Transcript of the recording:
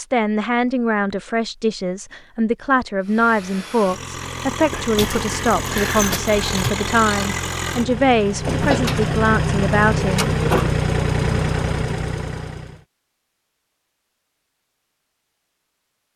Then the handing round of fresh dishes and the clatter of knives and forks effectually put a stop to the conversation for the time, and Gervase presently glancing about him,